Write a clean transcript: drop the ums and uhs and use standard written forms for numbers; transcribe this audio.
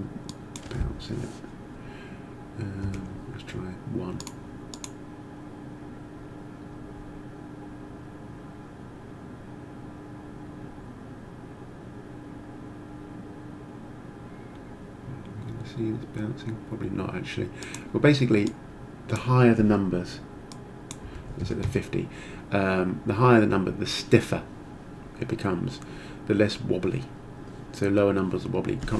bouncing it. Let's try 1. See this bouncing? Probably not actually. Well, basically, the higher the numbers, is it the 50? The higher the number, the stiffer it becomes, the less wobbly. So lower numbers are wobbly.